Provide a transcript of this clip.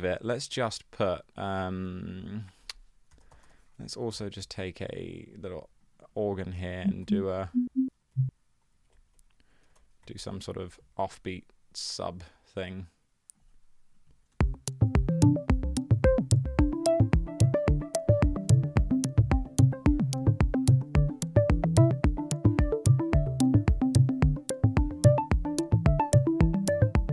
it. Let's just put, let's also just take a little organ here and do some sort of offbeat sub thing.